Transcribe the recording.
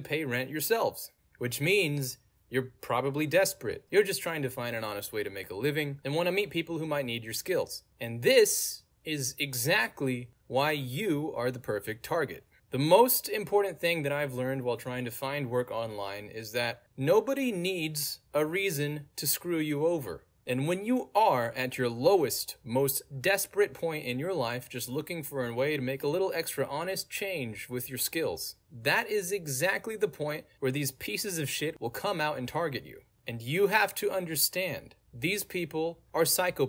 pay rent yourselves, which means you're probably desperate. You're just trying to find an honest way to make a living and want to meet people who might need your skills. And this is exactly why you are the perfect target. The most important thing that I've learned while trying to find work online is that nobody needs a reason to screw you over. And when you are at your lowest, most desperate point in your life, just looking for a way to make a little extra honest change with your skills, that is exactly the point where these pieces of shit will come out and target you. And you have to understand, these people are psychopaths.